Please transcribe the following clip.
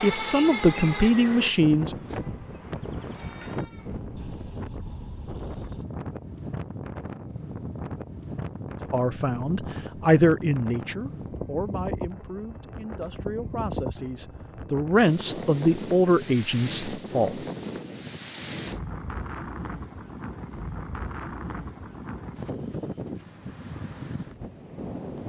If some of the competing machines are found either in nature or by improved industrial processes, the rents of the older agents fall.